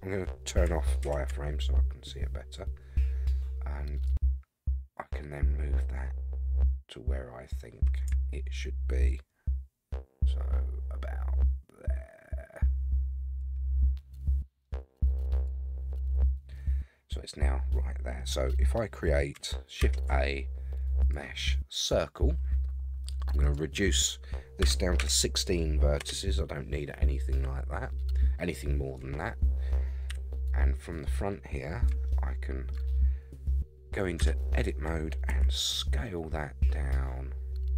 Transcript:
I'm going to turn off wireframe so I can see it better, and I can then move that to where I think it should be. So about there. So it's now right there. So if I create Shift A, mesh, circle, I'm going to reduce this down to 16 vertices. I don't need anything like that, anything more than that. And from the front here, I can go into edit mode and scale that down